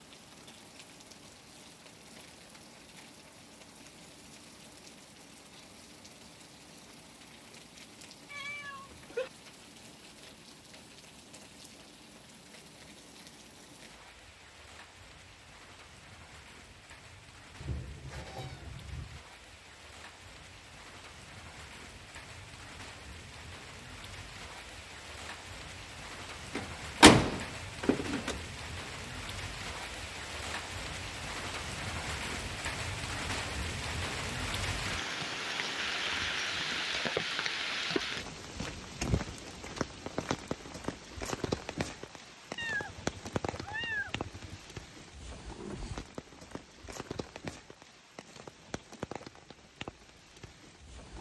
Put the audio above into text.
(no speech)